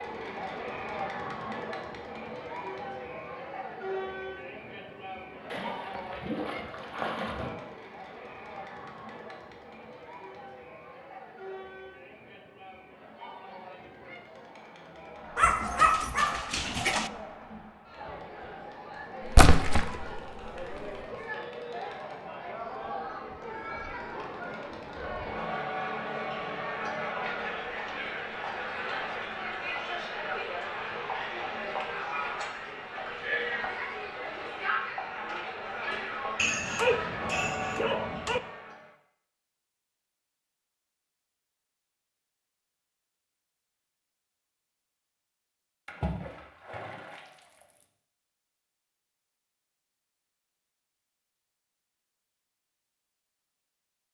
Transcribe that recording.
(no speech)